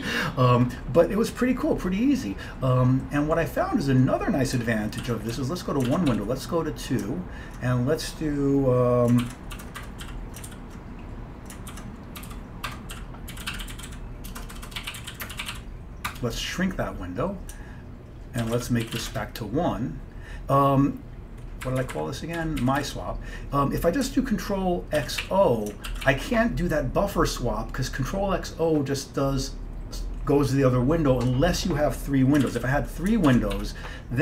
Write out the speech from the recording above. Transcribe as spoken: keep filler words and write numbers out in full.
Um, but it was pretty cool, pretty easy. Um, and what I found is another nice advantage of this is, let's go to one window, let's go to two, and let's do, um, let's shrink that window, and let's make this back to one. Um, what did I call this again? My swap. Um, if I just do Control X O, I can't do that buffer swap because Control X O just does goes to the other window unless you have three windows. If I had three windows,